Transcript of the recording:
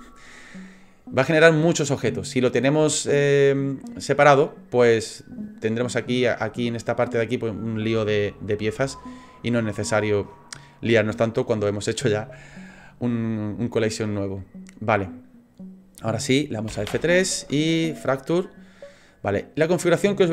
Va a generar muchos objetos. Si lo tenemos separado, pues tendremos aquí en esta parte de aquí pues, un lío de piezas y no es necesario liarnos tanto cuando hemos hecho ya un collection nuevo. Vale. Ahora sí, le damos a F3 y Fracture. Vale. La configuración que os